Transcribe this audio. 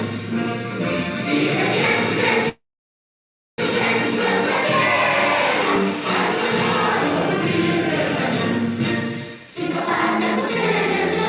(no speech)